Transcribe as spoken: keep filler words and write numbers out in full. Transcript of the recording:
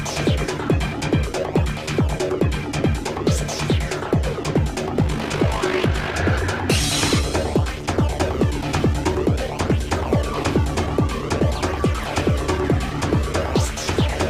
(no speech)